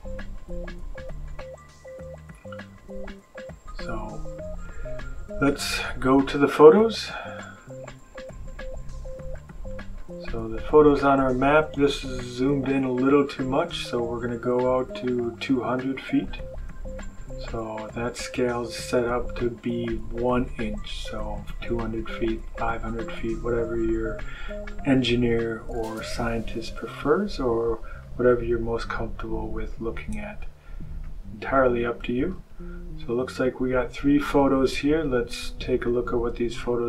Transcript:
So let's go to the photos. So the photos on our map, this is zoomed in a little too much, so we're going to go out to 200 feet. So that scale is set up to be 1 inch, so 200 feet, 500 feet, whatever your engineer or scientist prefers, or whatever you're most comfortable with looking at. Entirely up to you. So it looks like we got 3 photos here. Let's take a look at what these photos